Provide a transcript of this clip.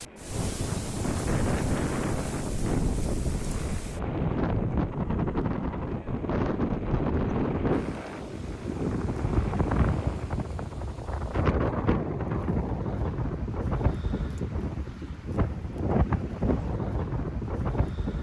(no speech)